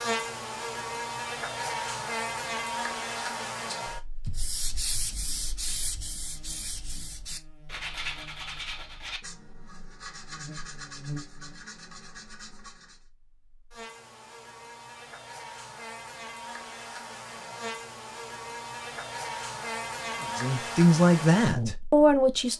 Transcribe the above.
Things like that. Or on which you